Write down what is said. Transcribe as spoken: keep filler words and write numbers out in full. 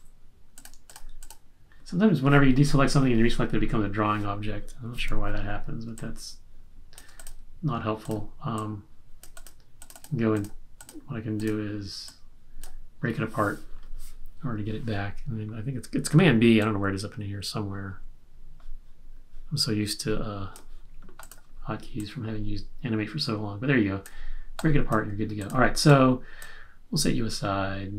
Sometimes whenever you deselect something and you reselect it, it becomes a drawing object. I'm not sure why that happens, but that's not helpful. Um, go and what I can do is break it apart in order to get it back. I mean, I think it's, it's Command B. I don't know where it is up in here somewhere. I'm so used to uh, hotkeys from having used Animate for so long. But there you go. Break it apart and you're good to go. All right, so we'll set you aside.